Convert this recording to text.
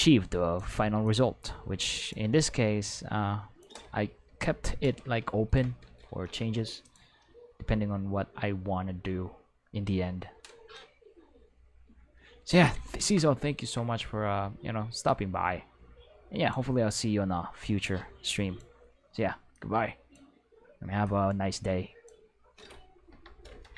achieve the final result, which in this case I kept it like open for changes depending on what I want to do in the end. So yeah, Cecil, thank you so much for stopping by. And yeah, hopefully I'll see you on a future stream. So yeah, goodbye and have a nice day.